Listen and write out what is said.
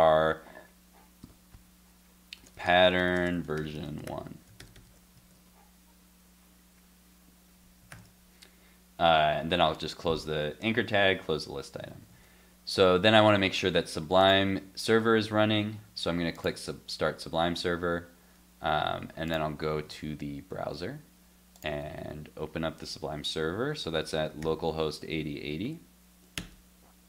our pattern version 1. And then I'll just close the anchor tag, close the list item. So then I want to make sure that Sublime server is running. So I'm going to click start Sublime server. And then I'll go to the browser and open up the Sublime server. So that's at localhost 8080.